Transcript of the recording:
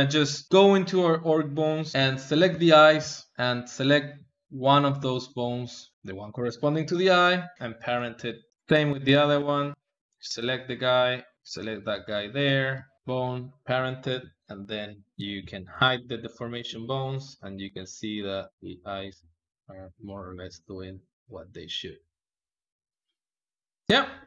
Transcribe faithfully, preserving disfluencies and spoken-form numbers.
just go into our orc bones and select the eyes and select one of those bones, the one corresponding to the eye, and parent it. Same with the other one. Select the guy, select that guy there, bone, parent it, and then you can hide the deformation bones and you can see that the eyes are more or less doing what they should. Yeah,